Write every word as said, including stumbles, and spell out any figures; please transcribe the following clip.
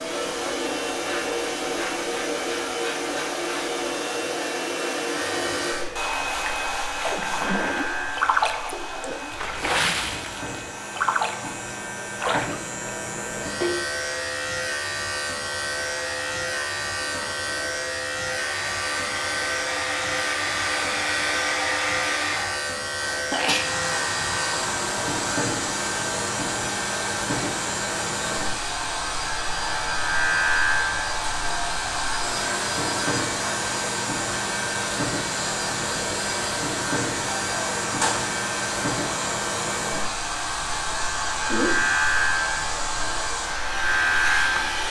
(no speech)